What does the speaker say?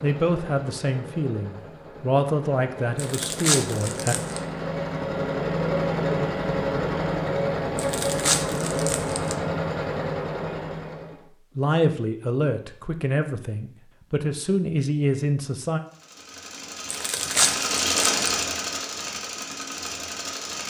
They both had the same feeling, rather like that of a schoolboy lively, alert, quick in everything, but as soon as he is in society,